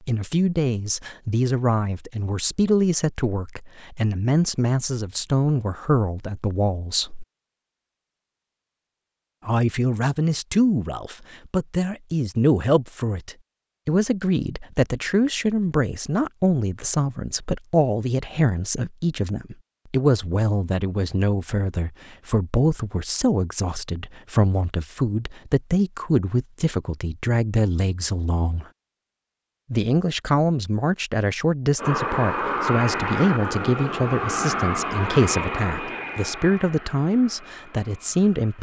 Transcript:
In a few days these arrived and were speedily set to work, and immense masses of stone were hurled at the walls. "I feel ravenous too, Ralph, but there is no help for it." It was agreed that the truce should embrace not only the sovereigns but all the adherents of each of them. It was well that it was no further, for both were so exhausted from want of food that they could with difficulty drag their legs along. The English columns marched at a short distance apart so as to be able to give each other assistance in case of attack. The spirit of the times, that it seemed impossible